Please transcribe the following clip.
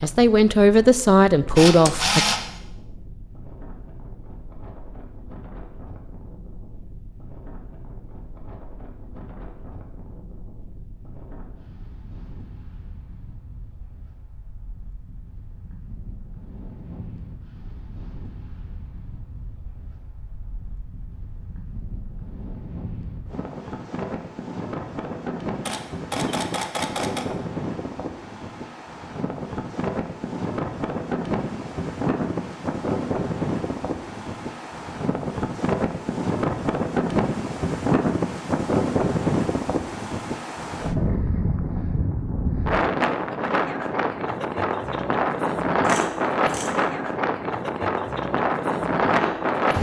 As they went over the side and pulled off,